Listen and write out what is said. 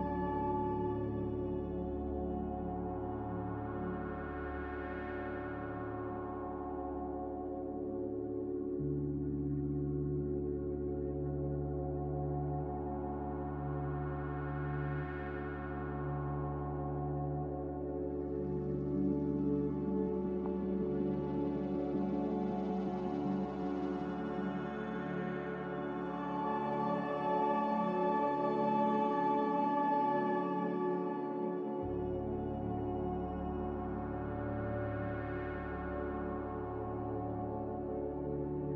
(no speech)